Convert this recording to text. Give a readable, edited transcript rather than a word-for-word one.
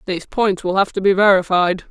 These points will have to be verified.